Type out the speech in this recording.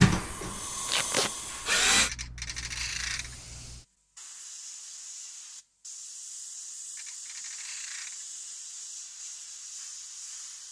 (no speech)